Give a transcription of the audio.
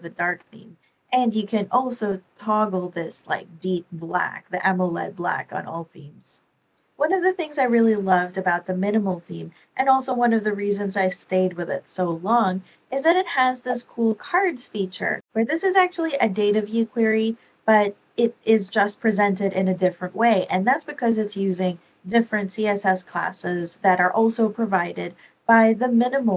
the dark theme. And you can also toggle this like deep black, the AMOLED black on all themes. One of the things I really loved about the minimal theme, and also one of the reasons I stayed with it so long, is that it has this cool cards feature, where this is actually a data view query, but it is just presented in a different way. And that's because it's using different CSS classes that are also provided by the minimal